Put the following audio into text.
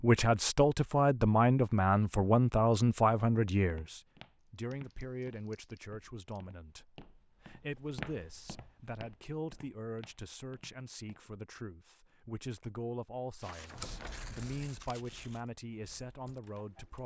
which had stultified the mind of man for 1,500 years, during the period in which the Church was dominant. It was this that had killed the urge to search and seek for the truth, which is the goal of all science, the means by which humanity is set on the road to progress.